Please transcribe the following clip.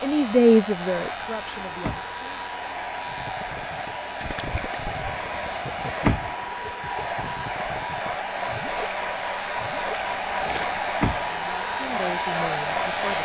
in these days of the corruption of the internet. Windows remains before the